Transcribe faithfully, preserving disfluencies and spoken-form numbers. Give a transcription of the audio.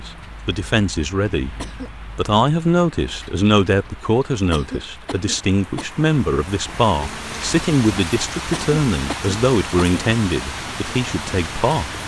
the defence is ready. But I have noticed, as no doubt the court has noticed, a distinguished member of this bar sitting with the district attorney as though it were intended that he should take part.